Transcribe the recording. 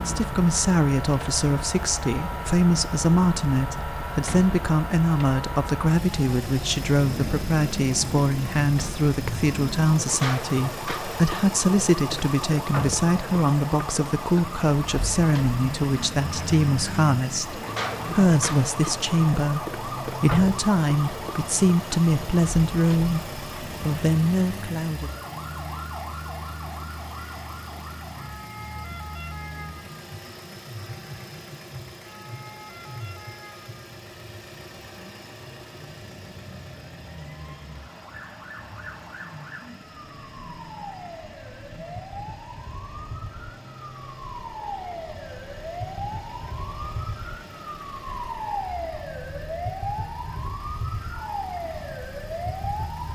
Stiff Commissariat officer of 60, famous as a martinet, had then become enamored of the gravity with which she drove the proprieties 4-in-hand through the Cathedral Town Society, and had solicited to be taken beside her on the box of the cool coach of ceremony to which that team was harnessed. Hers was this chamber. In her time, it seemed to me a pleasant room, for then no cloud of...